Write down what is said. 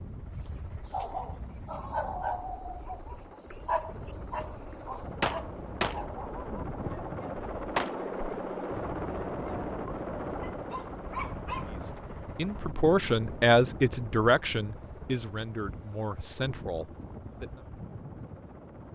East, in proportion as its direction is rendered more central. That